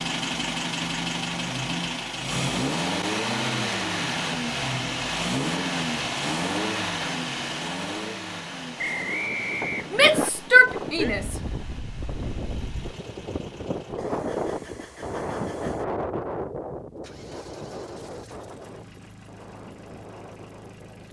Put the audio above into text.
Mr. Penis!